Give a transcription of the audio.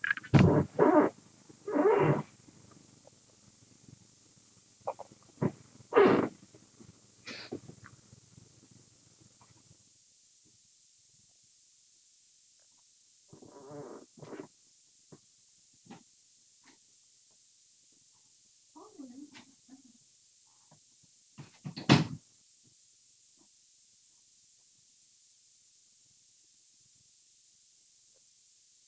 (no speech)